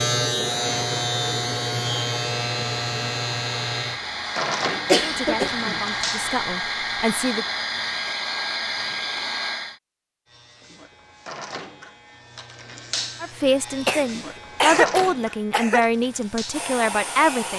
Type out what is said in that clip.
To get from my bunk to the scuttle and see the... Sharp-faced and thin, rather old-looking and very neat and particular about everything.